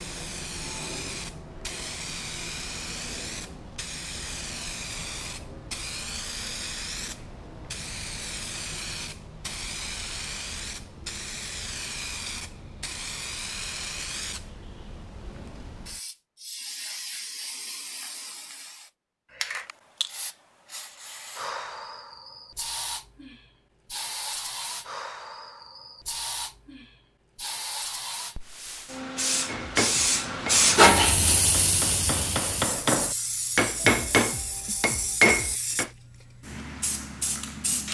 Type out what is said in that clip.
(no speech)